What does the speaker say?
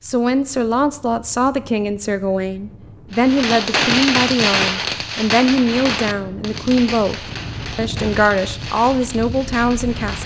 So when Sir Launcelot saw the king and Sir Gawain, then he led the queen by the arm, and then he kneeled down, and the queen both, and garnished all his noble towns and castles.